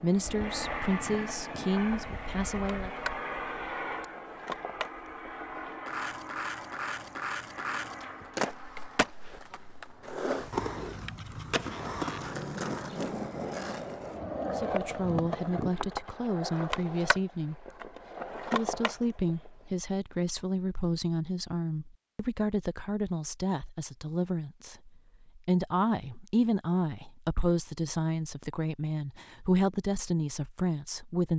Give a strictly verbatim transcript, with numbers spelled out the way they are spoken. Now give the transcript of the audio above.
Ministers, princes, kings would pass away like... The patrol had neglected to close on the previous evening. He was still sleeping, his head gracefully reposing on his arm. He regarded the cardinal's death as a deliverance. And I, even I, opposed the designs of the great man who held the destinies of France within